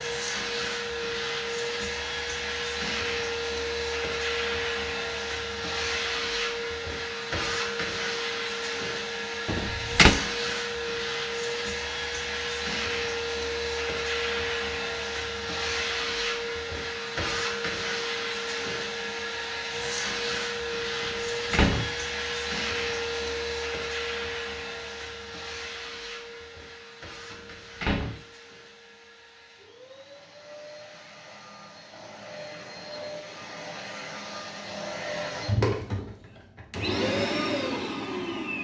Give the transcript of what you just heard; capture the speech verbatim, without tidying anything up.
(no speech)